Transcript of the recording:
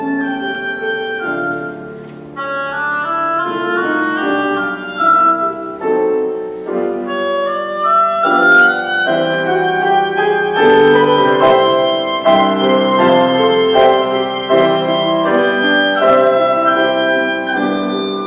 (no speech)